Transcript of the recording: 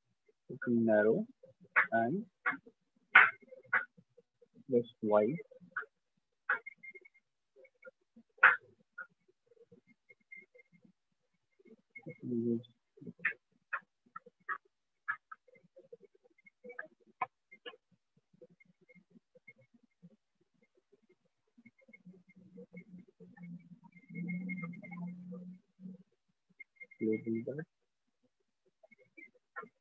narrow and less wide. Label that